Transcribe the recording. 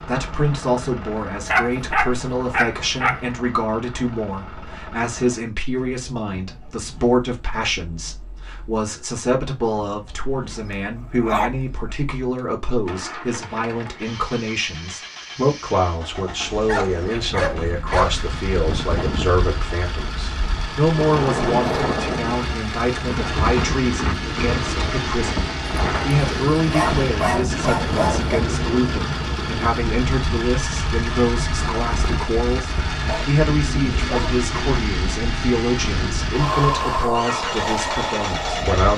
That prince also bore as great personal affection and regard to more, as his imperious mind, the sport of passions, was susceptible of towards a man who in any particular opposed his violent inclinations. Smoke clouds went slowly and insolently across the fields like observant phantoms. No more was wanted to mount an indictment of high treason against the prisoner. He had early declared his sentiments against Luther, and having entered the lists in those scholastic quarrels, he had received from his courtiers and theologians infinite applause for his performance. When out